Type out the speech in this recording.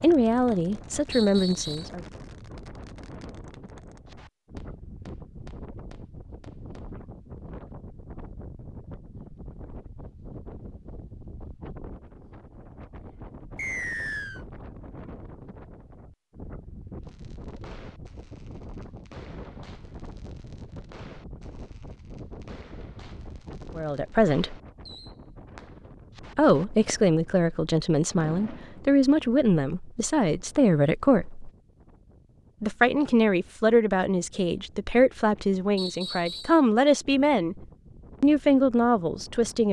In reality, such remembrances are... world at present. Oh, exclaimed the clerical gentleman, smiling, there is much wit in them. Besides, they are read at court. The frightened canary fluttered about in his cage. The parrot flapped his wings and cried, "Come, let us be men!" Newfangled novels, twisting